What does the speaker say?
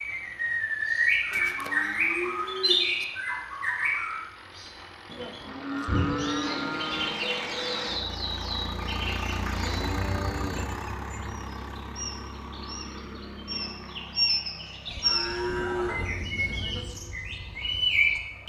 (no speech)